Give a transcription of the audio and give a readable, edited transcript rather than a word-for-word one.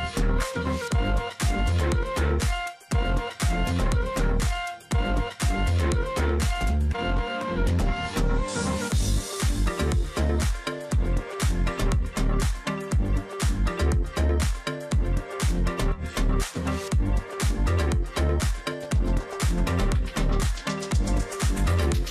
(no speech)